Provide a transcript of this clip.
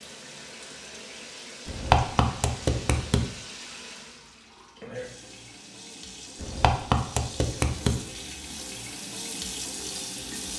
(no speech)